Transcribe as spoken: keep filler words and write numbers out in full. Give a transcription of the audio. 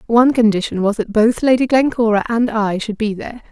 One condition was that both Lady Glencora and I should be there.